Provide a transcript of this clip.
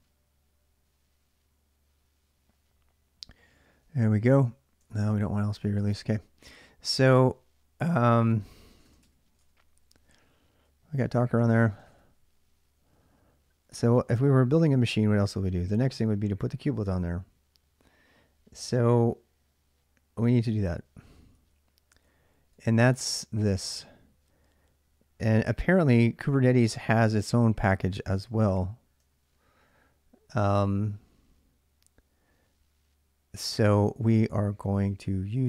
There we go. No, we don't want else be released. Okay. So, we got Docker on there. So if we were building a machine, what else would we do? The next thing would be to put the kubelet on there. So we need to do that. And that's this. And apparently Kubernetes has its own package as well. So we are going to use